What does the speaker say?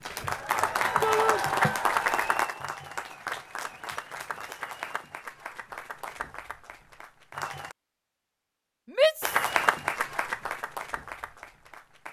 (no speech)